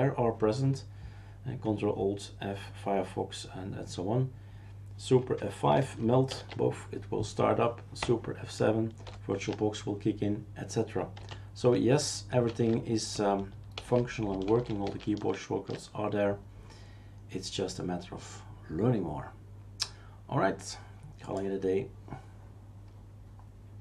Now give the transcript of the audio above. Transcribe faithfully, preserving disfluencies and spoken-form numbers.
are present, and Control Alt F, Firefox, and, and so on. Super F five, melt both, it will start up. Super F seven, VirtualBox will kick in, et cetera. So yes, everything is um, functional and working, all the keyboard shortcuts are there. It's just a matter of learning more. Alright, calling it a day.